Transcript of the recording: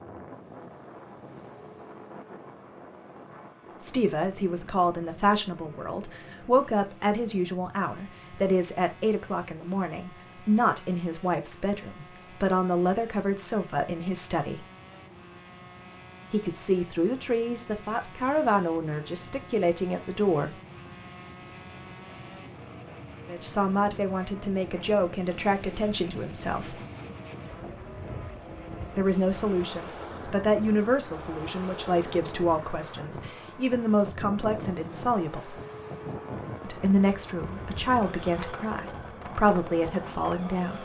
Steve, as he was called in the fashionable world, woke up at his usual hour, that is, at 8 o'clock in the morning, not in his wife's bedroom, but on the leather-covered sofa in his study. He could see through the trees the fat caravan owner gesticulating at the door. Saw Matvey wanted to make a joke and attract attention to himself. There was no solution, but that universal solution which life gives to all questions, even the most complex and insoluble. In the next room, a child began to cry. Probably it had fallen down.